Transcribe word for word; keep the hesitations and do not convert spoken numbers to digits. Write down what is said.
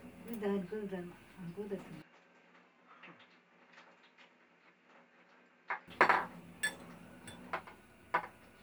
(no speech)